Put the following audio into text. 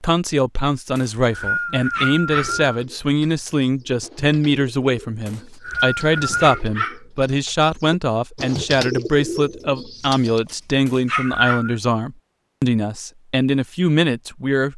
Conseil pounced on his rifle and aimed at a savage swinging a sling just 10 meters away from him. I tried to stop him, but his shot went off and shattered a bracelet of amulets dangling from the islander's arm, us, and in a few minutes we were